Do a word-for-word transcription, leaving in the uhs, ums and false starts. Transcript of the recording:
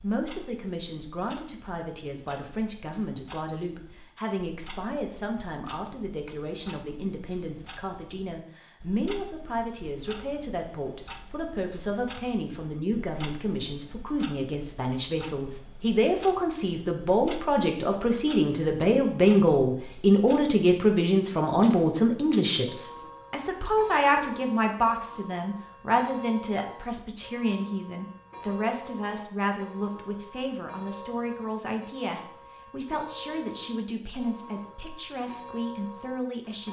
Most of the commissions granted to privateers by the French government at Guadeloupe, having expired sometime after the declaration of the independence of Cartagena, many of the privateers repaired to that port for the purpose of obtaining from the new government commissions for cruising against Spanish vessels. He therefore conceived the bold project of proceeding to the Bay of Bengal in order to get provisions from on board some English ships. I suppose I ought to give my box to them rather than to Presbyterian heathen. The rest of us rather looked with favor on the Story Girl's idea. We felt sure that she would do penance as picturesquely and thoroughly as she